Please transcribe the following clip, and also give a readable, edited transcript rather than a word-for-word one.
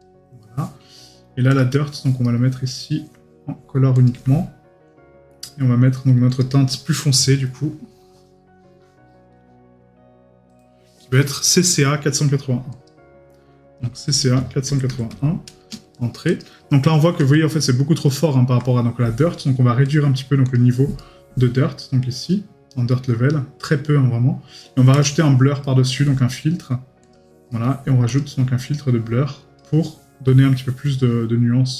Voilà. Et là, la dirt, donc on va la mettre ici en color uniquement. Et on va mettre donc notre teinte plus foncée, du coup. Qui va être CCA 481. Donc CCA 481. Entrée. Donc là, on voit que, vous voyez, en fait, c'est beaucoup trop fort hein, par rapport à donc, la dirt. Donc on va réduire un petit peu donc, le niveau de dirt. Donc ici, en dirt level. Très peu, hein, vraiment. Et on va rajouter un blur par-dessus, donc un filtre. Voilà. Et on rajoute donc un filtre de blur pour donner un petit peu plus de nuances